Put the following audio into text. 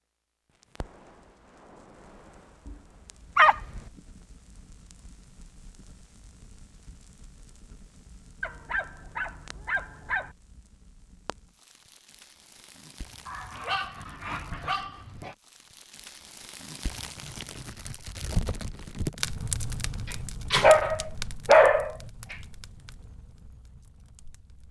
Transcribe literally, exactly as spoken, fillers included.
(no speech)